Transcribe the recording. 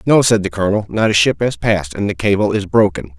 "No," said the colonel, "not a ship has passed, and the cable is broken."